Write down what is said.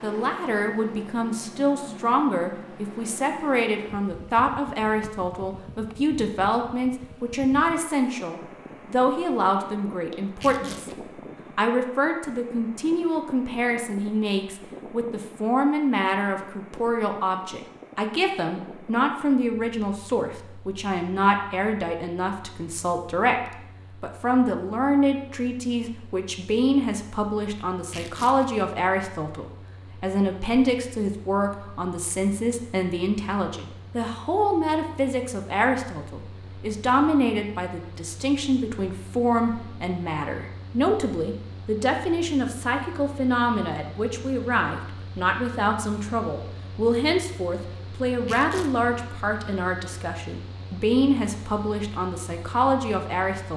The latter would become still stronger if we separated from the thought of Aristotle a few developments which are not essential, though he allowed them great importance. I refer to the continual comparison he makes with the form and matter of corporeal objects. I give them not from the original source, which I am not erudite enough to consult direct, but from the learned treatise which Bain has published on the psychology of Aristotle, as an appendix to his work on the senses and the intelligence. The whole metaphysics of Aristotle is dominated by the distinction between form and matter. Notably, the definition of psychical phenomena at which we arrived, not without some trouble, will henceforth play a rather large part in our discussion. Bain has published on the psychology of Aristotle